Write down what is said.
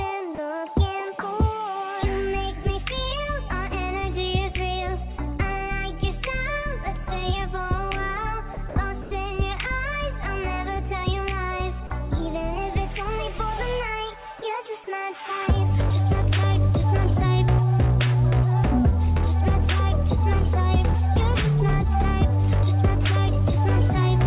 (no speech)